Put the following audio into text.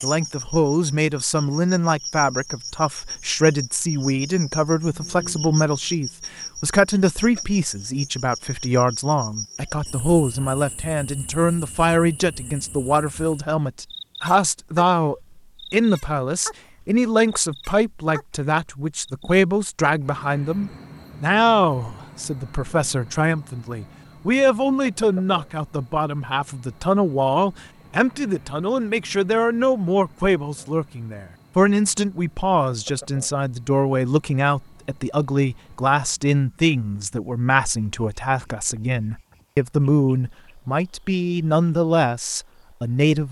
length of hose made of some linen-like fabric of tough, shredded seaweed and covered with a flexible metal sheath, was cut into 3 pieces, each about 50 yards long. I caught the hose in my left hand and turned the fiery jet against the water-filled helmet. "Hast thou, in the palace, any lengths of pipe like to that which the Quabos drag behind them?" "Now," said the professor triumphantly, "we have only to knock out the bottom half of the tunnel wall, empty the tunnel, and make sure there are no more Quabos lurking there." For an instant we paused just inside the doorway, looking out at the ugly, glassed-in things that were massing to attack us again. If the moon might be, nonetheless, a native